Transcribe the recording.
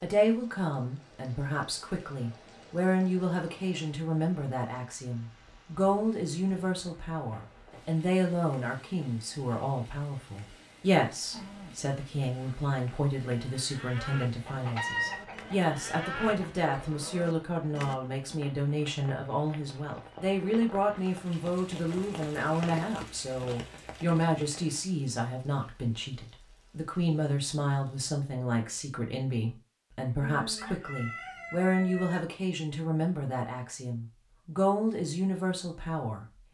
A day will come, and perhaps quickly, wherein you will have occasion to remember that axiom. Gold is universal power, and they alone are kings who are all-powerful. Yes, said the king, replying pointedly to the superintendent of finances. Yes, at the point of death, Monsieur le Cardinal makes me a donation of all his wealth. They really brought me from Vaux to the Louvre in an hour and a half, so your Majesty sees I have not been cheated. The Queen Mother smiled with something like secret envy. And perhaps quickly, wherein you will have occasion to remember that axiom. Gold is universal power,